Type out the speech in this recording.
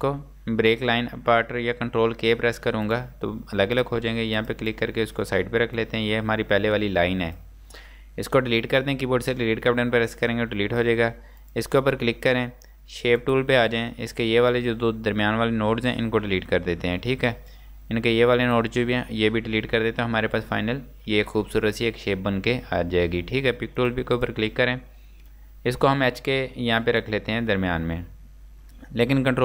को break line अपार्टर या control के प्रेस करूँगा तो अलग अलग हो जाएंगे। यहाँ पे क्लिक करके इसको साइड पे रख लेते हैं। ये हमारी पहले वाली लाइन है, इसको डिलीट करते हैं। कीबोर्ड से डिलीट का बटन प्रेस करेंगे तो डिलीट हो जाएगा। इसके ऊपर क्लिक करें, शेप टूल पे आ जाएं, इसके ये वाले जो दो दरमियान वाले नोड्स हैं इनको डिलीट कर देते हैं। ठीक है, इनके ये वाले नोड जो भी हैं ये भी डिलीट कर देते हैं। हमारे पास फाइनल ये खूबसूरत सी एक शेप बन के आ जाएगी। ठीक है, पिक टूल के ऊपर क्लिक करें, इसको हम एच के यहाँ पे रख लेते हैं दरमियान में, लेकिन कंट्रोल